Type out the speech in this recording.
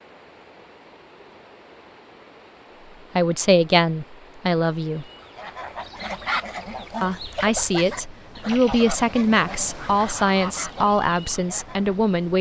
I would say again, I love you. I see it. You will be a second Max, all science, all absence, and a woman